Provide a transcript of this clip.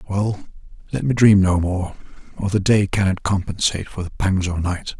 Well, let me dream no more, or the day cannot compensate for the pangs of night.